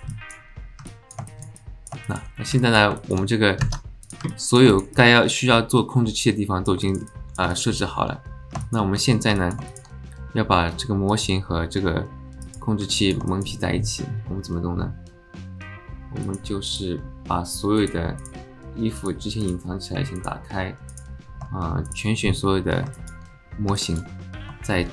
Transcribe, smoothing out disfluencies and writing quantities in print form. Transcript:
那现在呢，我们这个所有需要做控制器的地方都已经设置好了。那我们现在呢，要把这个模型和这个控制器蒙皮在一起。我们怎么弄呢？我们就是把所有的衣服之前隐藏起来先打开，全选所有的模型，再